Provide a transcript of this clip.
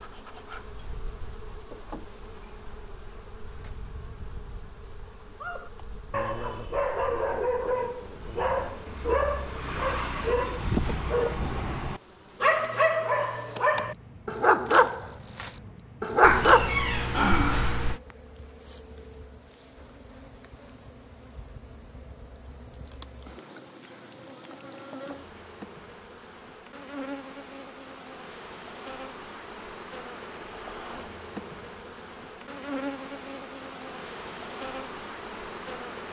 (no speech)